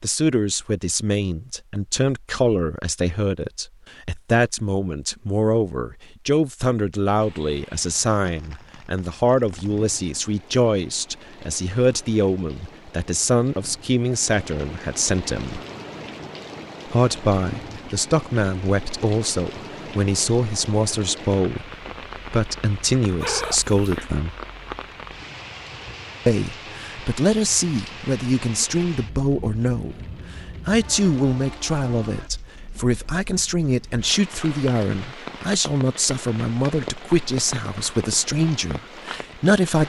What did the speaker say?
The suitors were dismayed and turned color as they heard it. At that moment, moreover, Jove thundered loudly as a sign, and the heart of Ulysses rejoiced as he heard the omen that the son of scheming Saturn had sent him. Hard by, the stockman wept also when he saw his master's bow, but Antinous scolded them. "Hey, but let us see whether you can string the bow or no. I too will make trial of it, for if I can string it and shoot through the iron, I shall not suffer my mother to quit this house with a stranger, not if I